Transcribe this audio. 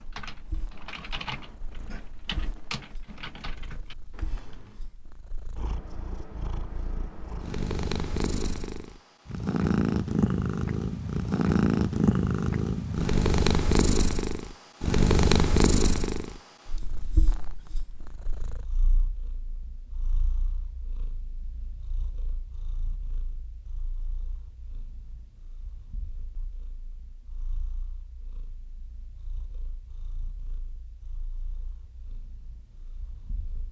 (no speech)